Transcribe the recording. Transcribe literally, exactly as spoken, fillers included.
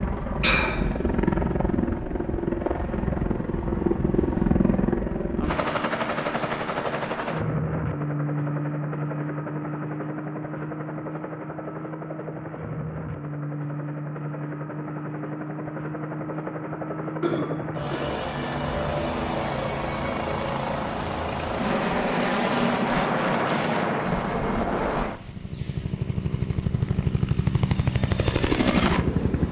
(no speech)